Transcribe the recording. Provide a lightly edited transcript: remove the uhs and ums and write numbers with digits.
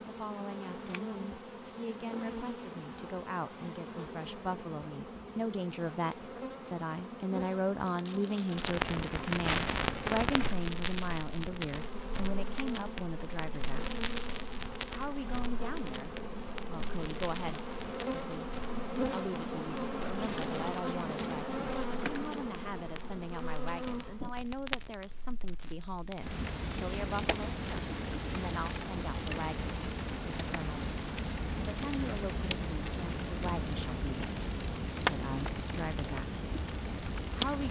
The following afternoon he again requested me to go out and get some fresh buffalo meat. "No danger of that," said I, and then I rode on, leaving him to return to the command. The wagon train was a mile in the rear, and when it came up one of the drivers asked, "How are we going down there?" "Well, Cody, go ahead," said he. "I'll leave it to you. Remember that I don't want to drag you. I'm not in the habit of sending out my wagons until I know that there is something to be hauled in. Kill your buffaloes first, and then I'll send out the wagons," was the colonel's reply. "By the time you are located in camp, the wagons shall be there," said I. The drivers asked, "How are we